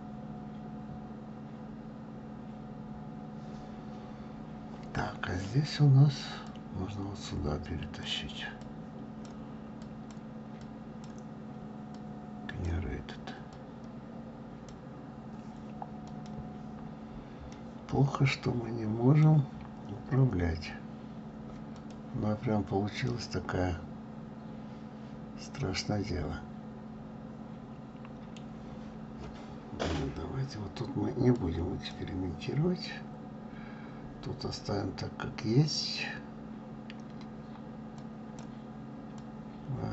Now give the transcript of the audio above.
Так, а здесь у нас можно вот сюда перетащить. Generated. Плохо, что мы не можем управлять. Ну, а прям получилось такое страшное дело. Давайте вот тут мы не будем экспериментировать. Тут оставим так, как есть.